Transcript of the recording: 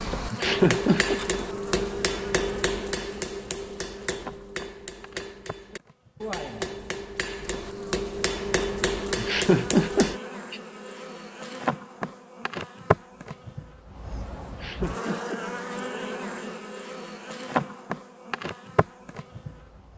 (no speech)